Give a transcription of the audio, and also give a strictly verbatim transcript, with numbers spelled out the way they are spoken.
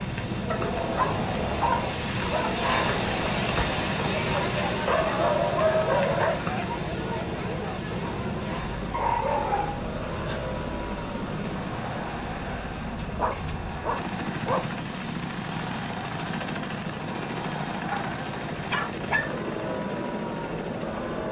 (no speech)